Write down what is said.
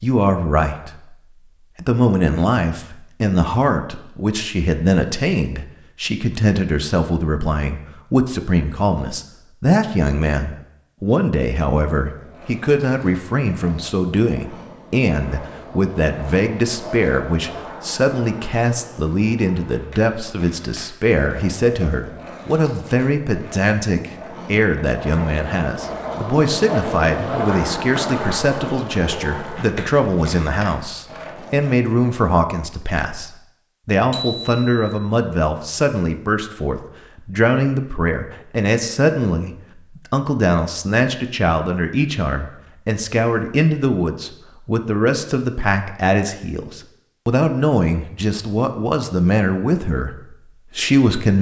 You are right. At the moment in life, in the heart which she had then attained, she contented herself with replying, with supreme calmness, "That young man." One day, however, he could not refrain from so doing, and, with that vague despair which suddenly casts the lead into the depths of its despair, he said to her, "What a very pedantic air that young man has." The boy signified, with a scarcely perceptible gesture, that the trouble was in the house, and made room for Hawkins to pass. The awful thunder of a mud valve suddenly burst forth, drowning the prayer, and as suddenly Uncle Dan'l snatched a child under each arm and scoured into the woods, with the rest of the pack at his heels. Without knowing just what was the matter with her, she was convinced